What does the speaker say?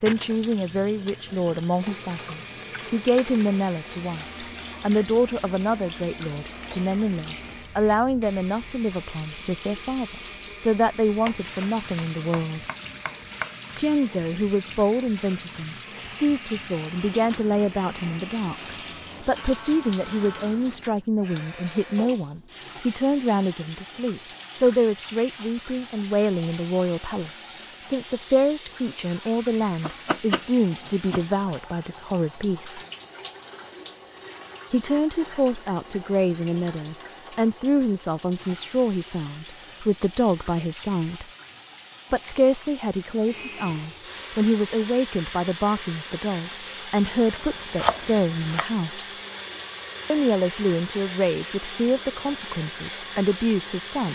Then choosing a very rich lord among his vassals, he gave him Nanela to wife, and the daughter of another great lord to Nanila, allowing them enough to live upon with their father, so that they wanted for nothing in the world. Tianzhou, who was bold and venturesome, seized his sword and began to lay about him in the dark. But perceiving that he was only striking the wind and hit no one, he turned round again to sleep. So there is great weeping and wailing in the royal palace, since the fairest creature in all the land is doomed to be devoured by this horrid beast. He turned his horse out to graze in a meadow, and threw himself on some straw he found, with the dog by his side. But scarcely had he closed his eyes, when he was awakened by the barking of the dog, and heard footsteps stirring in the house. Aniello flew into a rage with fear of the consequences, and abused his son,